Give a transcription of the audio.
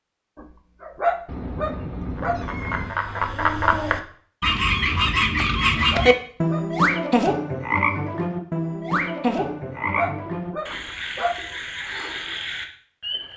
(no speech)